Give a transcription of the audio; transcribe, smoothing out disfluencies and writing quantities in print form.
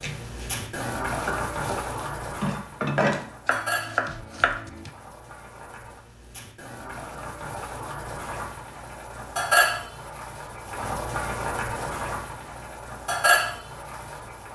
(no speech)